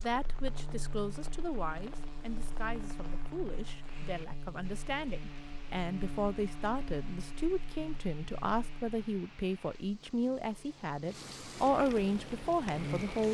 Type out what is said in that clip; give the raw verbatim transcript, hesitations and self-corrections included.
that which discloses to the wise and disguises from the foolish their lack of understanding. And before they started, the steward came to him to ask whether he would pay for each meal as he had it, or arrange beforehand for the whole